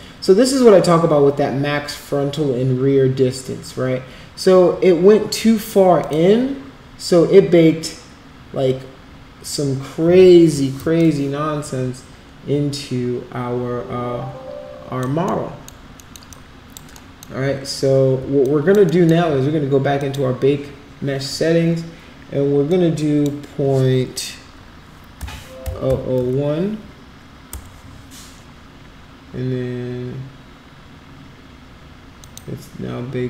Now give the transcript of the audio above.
So this is what I talk about with that max frontal and rear distance, right? So it went too far in, so it baked like some crazy nonsense into our model. All right, so what we're gonna do now is we're gonna go back into our bake mesh settings, and we're gonna do 0.001, and then it's now baked